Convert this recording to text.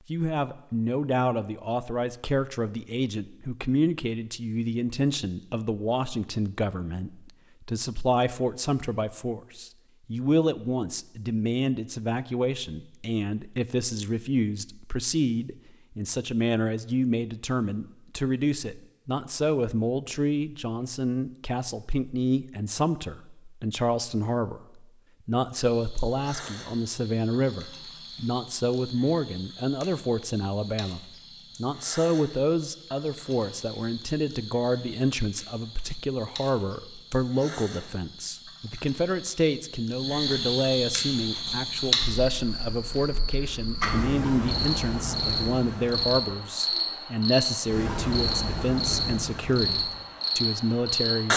You have no doubt of the authorized character of the agent who communicated to you the intention of the Washington government to supply Fort Sumter by force. You will at once demand its evacuation, and, if this is refused, proceed, in such a manner as you may determine, to reduce it. Not so with Moultrie, Johnson, Castle Pinckney, and Sumter in Charleston Harbor. Not so with Pulaski on the Savannah River. Not so with Morgan and other forts in Alabama. Not so with those other forts that were intended to guard the entrance of a particular harbor for local defense. The Confederate States can no longer delay assuming actual possession of a fortification commanding the entrance of one of their harbors and necessary to its defense and security, to its military